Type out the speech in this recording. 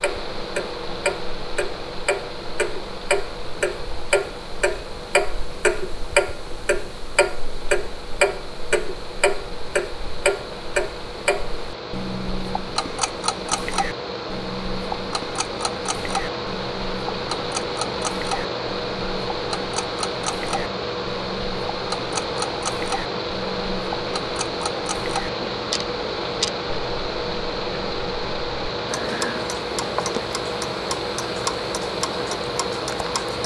(no speech)